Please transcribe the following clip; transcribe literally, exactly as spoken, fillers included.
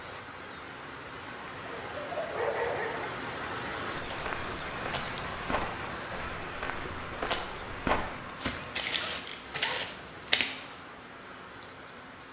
(no speech)